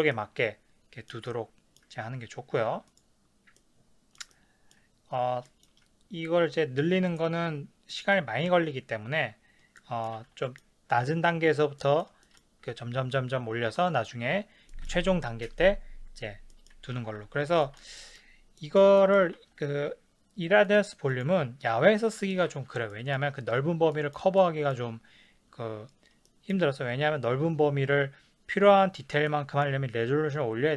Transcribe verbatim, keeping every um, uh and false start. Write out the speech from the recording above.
에 맞게 이렇게 두도록 이제 하는 게 좋고요. 어, 이걸 이제 늘리는 거는 시간이 많이 걸리기 때문에 어, 좀 낮은 단계에서부터 그 점점 점점 올려서 나중에 최종 단계 때 이제 두는 걸로. 그래서 이거를 그 이 라디어스 볼륨은 야외에서 쓰기가 좀 그래요. 왜냐하면 그 넓은 범위를 커버하기가 좀 그 힘들었어요. 왜냐하면 넓은 범위를 필요한 디테일만큼 하려면 레졸루션을 올려야